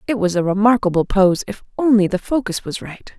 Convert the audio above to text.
It was a remarkable pose if only the focus was right.